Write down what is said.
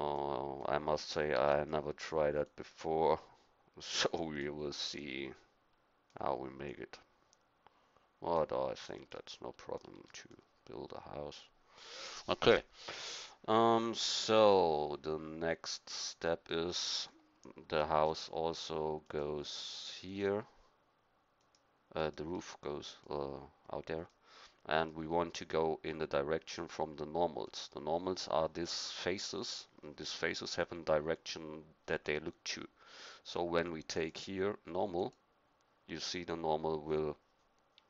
I must say I never tried that before, so we will see how we make it. But I think that's no problem to build a house. Okay, so the next step is the house also goes here. The roof goes out there, and we want to go in the direction from the normals. The normals are these faces, and these faces have a direction that they look to. So when we take here normal, you see the normal will